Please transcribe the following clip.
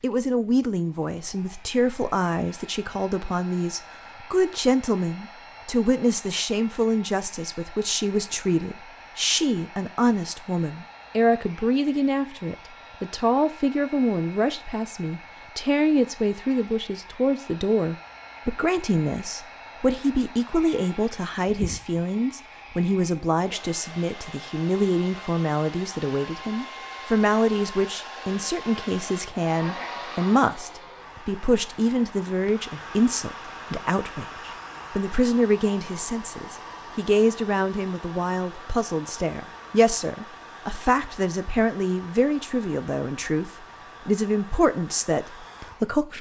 It was in a wheedling voice and with tearful eyes that she called upon these "good gentlemen" to witness the shameful injustice with which she was treated, she, an honest woman. Ere I could breathe again after it, the tall figure of a woman rushed past me, tearing its way through the bushes towards the door. But granting this, would he be equally able to hide his feelings when he was obliged to submit to the humiliating formalities that awaited him, formalities which in certain cases can, and must, be pushed even to the verge of insult and outrage? When the prisoner regained his senses, he gazed around him with a wild, puzzled stare. "Yes, sir. A fact that is apparently very trivial, though, in truth, it is of importance that..." Lecoq